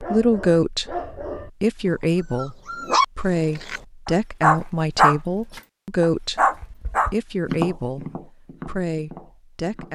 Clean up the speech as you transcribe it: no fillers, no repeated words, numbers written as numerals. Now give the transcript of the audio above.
Little goat, if you're able, pray, deck out my table. Goat, if you're able, pray, deck